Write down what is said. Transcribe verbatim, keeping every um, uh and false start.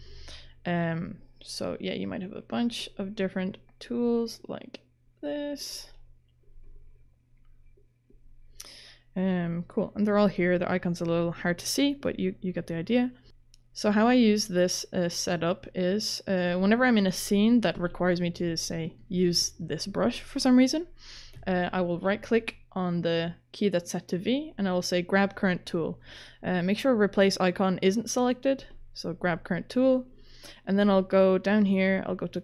Um, so yeah, you might have a bunch of different tools like this. Um, cool, and they're all here. The icon's a little hard to see, but you, you get the idea. So how I use this uh, setup is uh, whenever I'm in a scene that requires me to, say, use this brush for some reason, uh, I will right click on the key that's set to V and I will say grab current tool. Uh, make sure replace icon isn't selected, so grab current tool, and then I'll go down here, I'll go to